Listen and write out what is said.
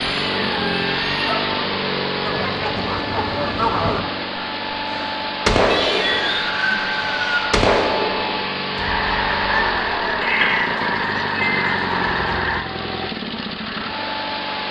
(no speech)